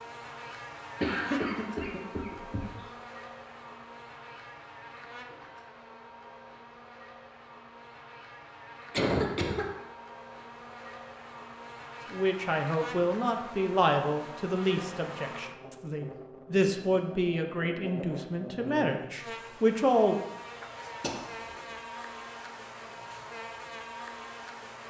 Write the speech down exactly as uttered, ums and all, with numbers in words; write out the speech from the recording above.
Which I hope will not be liable to the least objection. The, this would be a great inducement to marriage, which all